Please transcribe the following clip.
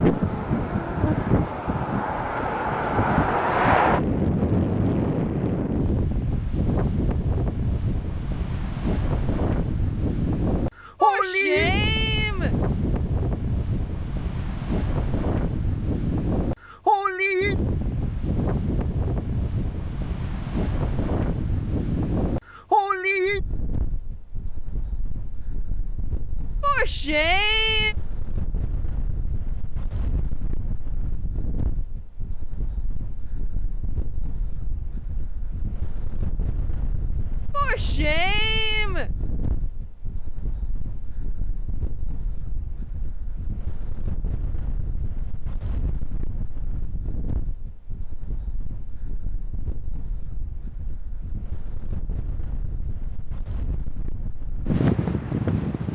For shame! Holy! Holy! For shame! For shame!